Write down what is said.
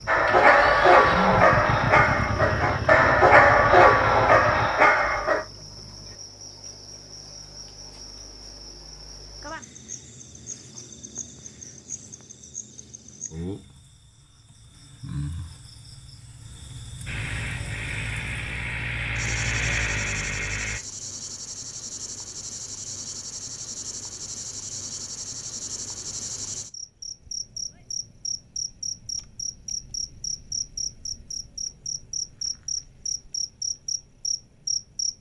(no speech)